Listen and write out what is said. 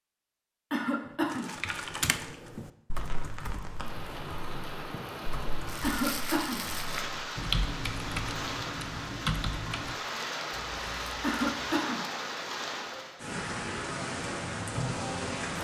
(no speech)